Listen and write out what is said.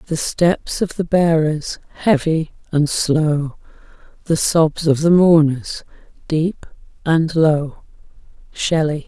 The steps of the bearers, heavy and slow, the sobs of the mourners, deep and low. Shelley.